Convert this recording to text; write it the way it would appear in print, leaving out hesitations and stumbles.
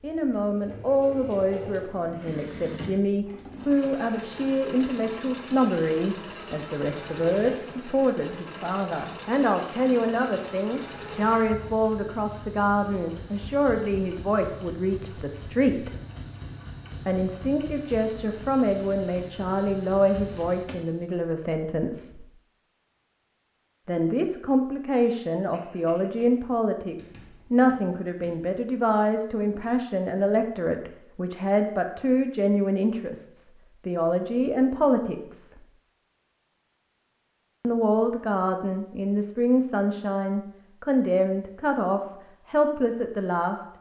In a moment all the boys were upon him except Jimmy, who, out of sheer intellectual snobbery, as the rest averred, supported his father. "And I'll tell you another thing," Darius bawled across the garden. Assuredly his voice would reach the street. An instinctive gesture from Edwin made Charlie lower his voice in the middle of a sentence. Than this complication of theology and politics, nothing could have been better devised to impassion an electorate which had but two genuine interests, theology and politics. The walled garden, in the spring sunshine, condemned, cut off, helpless at the last,